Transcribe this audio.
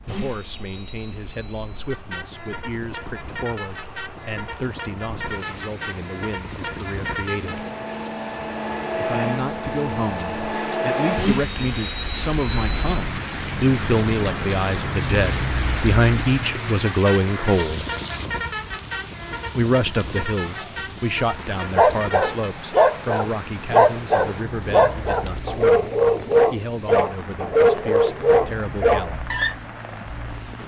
The horse maintained his headlong swiftness, with ears pricked forward, and thirsty nostrils exulting in the wind his career created. "If I am not to go home, at least direct me to some of my kind." Blue filmy like the eyes of the dead, behind each was a glowing coal. We rushed up the hills. We shot down their farther slopes. From the rocky chasms of the river bed he did not swim. He held on over them his fierce, terrible gallop.